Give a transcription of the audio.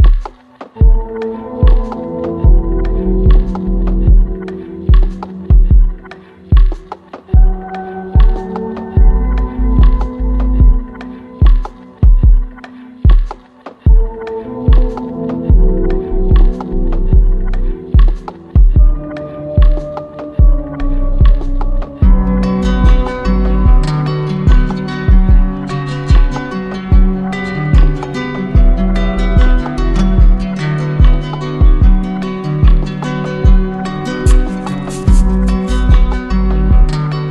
(no speech)